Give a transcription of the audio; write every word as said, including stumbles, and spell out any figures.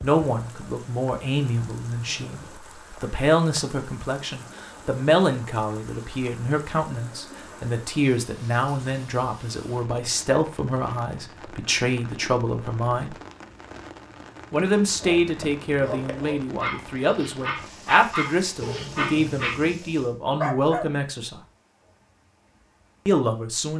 No one could look more amiable than she. The paleness of her complexion, the melancholy that appeared in her countenance, and the tears that now and then dropped, as it were by stealth from her eyes, betrayed the trouble of her mind. One of them stayed to take care of the young lady, while the three others went after Gristom, who gave them a great deal of unwelcome exercise. The lovers soon